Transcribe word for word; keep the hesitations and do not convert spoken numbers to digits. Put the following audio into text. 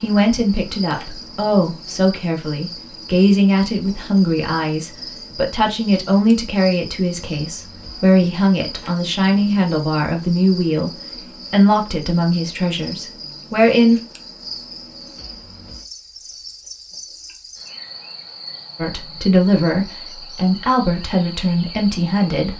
He went and picked it up, oh, so carefully, gazing at it with hungry eyes, but touching it only to carry it to his case, where he hung it on the shining handlebar of the new wheel, and locked it among his treasures, wherein to deliver, and Albert had returned empty-handed.